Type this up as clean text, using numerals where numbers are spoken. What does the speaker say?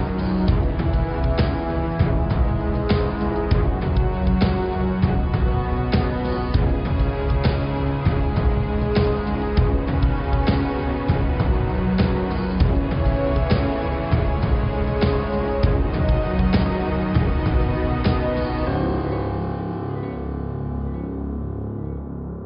(no speech)